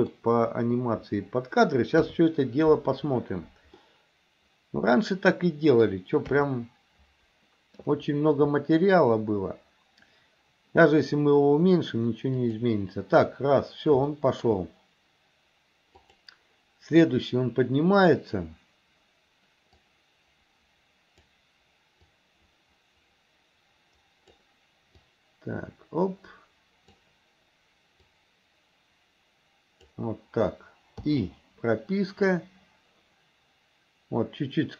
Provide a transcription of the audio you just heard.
по анимации под кадры. Сейчас все это дело посмотрим. Ну, раньше так и делали. Что, прям очень много материала было. Даже если мы его уменьшим, ничего не изменится. Так, раз, все, он пошел. Следующий он поднимается. Так, оп. Вот так. И прописка. Вот, чуть-чуть